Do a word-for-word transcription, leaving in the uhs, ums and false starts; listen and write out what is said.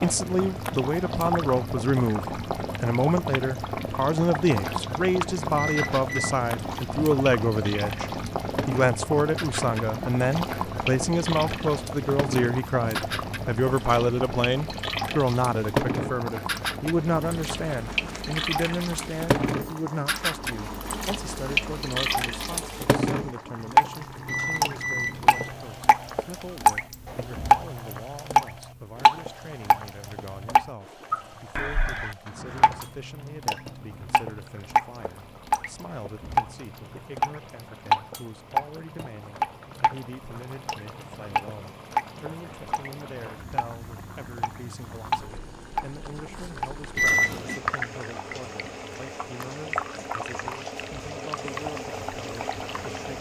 Instantly, the weight upon the rope was removed, and a moment later, Tarzan of the Apes raised his body above the side and threw a leg over the edge. He glanced forward at Usanga, and then, placing his mouth close to the girl's ear, he cried, "Have you ever piloted a plane?" The girl nodded a quick affirmative. "He would not understand, and if he didn't understand, he would not trust you." Once he started toward the north in response to the sudden determination to continue his way to the west coast, Smith Oldwick was recalling the long months of arduous training he had undergone himself before he had been considered sufficiently adept to be considered a finished flyer. He smiled at the conceit of the ignorant African who was already demanding that he be permitted to make a flight alone, turning and twisting in midair down with ever-increasing velocity, and the Englishman held his breath as the thing hurtled toward him, like he murmured, as his ears, thinking above the world of the colors, the shriek